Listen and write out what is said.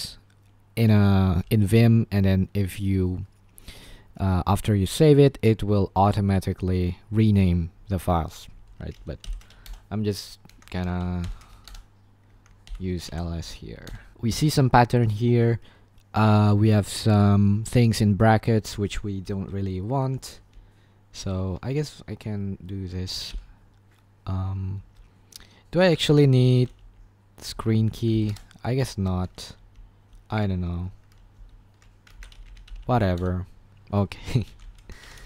in Vim, and then if you after you save it, it will automatically rename the files, right? But I'm just gonna use ls here. We see some pattern here. We have some things in brackets which we don't really want, so I guess I can do this. Do I actually need screen key? I guess not. I don't know. Whatever. Okay.